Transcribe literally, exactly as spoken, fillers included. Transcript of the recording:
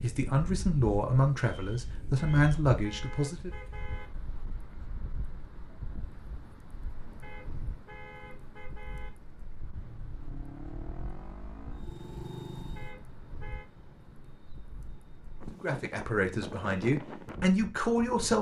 is the unwritten law among travellers that a man's luggage deposited graphic apparatus behind you, and you call yourself